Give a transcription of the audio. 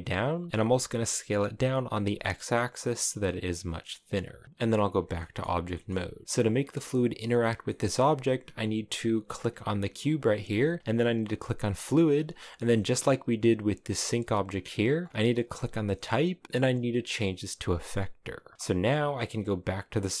down, and I'm also going to scale it down on the x-axis so that it is much thinner. And then I'll go back to object mode. So to make the fluid interact with this object, I need to click on the cube right here, and then I need to click on fluid, and then just like we did with this sync object here, I need to click on the type, and I need to change this to effector. So now I can go back to the